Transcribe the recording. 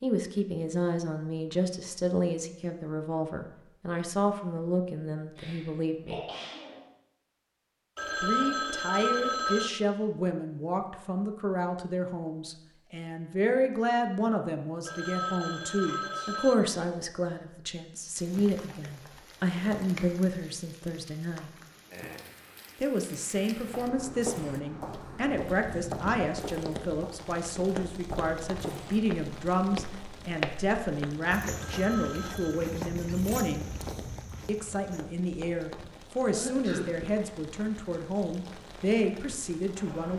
He was keeping his eyes on me just as steadily as he kept the revolver, and I saw from the look in them that he believed me. 3 tired, disheveled women walked from the corral to their homes, and very glad one of them was to get home, too. Of course, I was glad of the chance to see Nina again. I hadn't been with her since Thursday night. There was the same performance this morning, and at breakfast I asked General Phillips why soldiers required such a beating of drums and deafening racket generally to awaken them in the morning. Excitement in the air, for as soon as their heads were turned toward home, they proceeded to run